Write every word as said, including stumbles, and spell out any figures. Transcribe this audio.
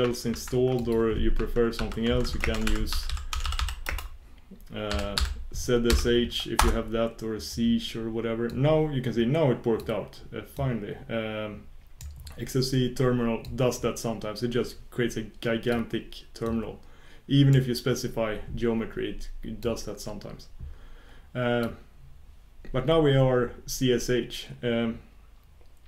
else installed, or you prefer something else, you can use uh, Z S H if you have that, or Siege or whatever. Now you can see now it worked out uh, finally. Um, X F C terminal does that sometimes. It just creates a gigantic terminal. Even if you specify geometry, it, it does that sometimes. Uh, but now we are C S H. Um,